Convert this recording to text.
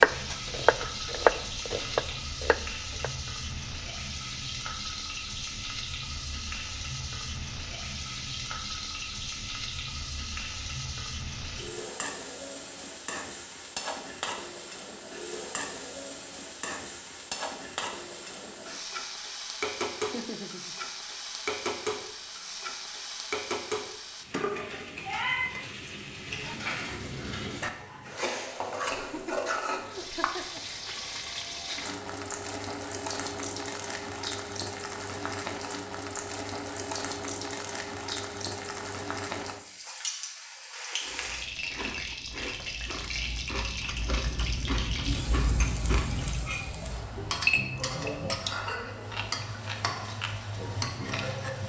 (no speech)